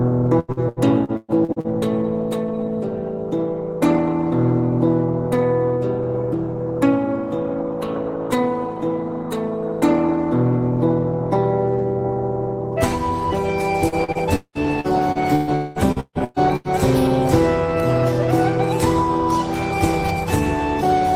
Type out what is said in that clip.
(no speech)